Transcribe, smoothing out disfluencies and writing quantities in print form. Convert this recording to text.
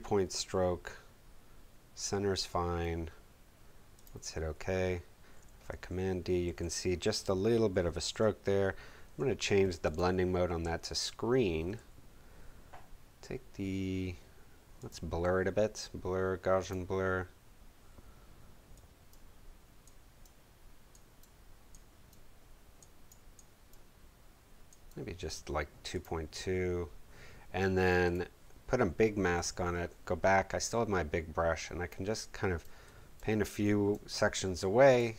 point stroke, center's fine. Let's hit OK. If I Command D, you can see just a little bit of a stroke there. I'm going to change the blending mode on that to screen. Let's blur it a bit. Blur, Gaussian blur. Maybe just like 2.2. And then put a big mask on it. Go back. I still have my big brush, and I can just kind of paint a few sections away